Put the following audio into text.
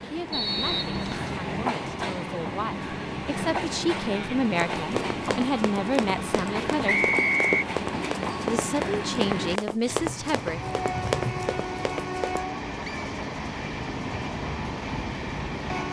He had done nothing since my woman to tell his old wife, except that she came from America and had never met Samuel Cutter. The sudden changing of Mrs. Tebrick.